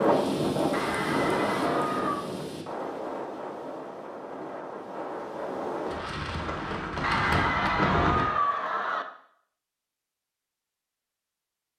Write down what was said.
(no speech)